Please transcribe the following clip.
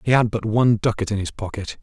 He had but one ducat in his pocket.